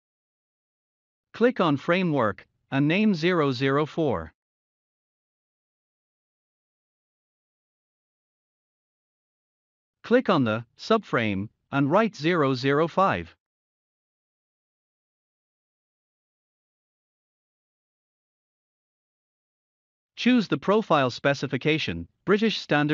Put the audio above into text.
Click on Framework, and name 004. Click on the subframe, and write 005. Choose the profile specification, British Standard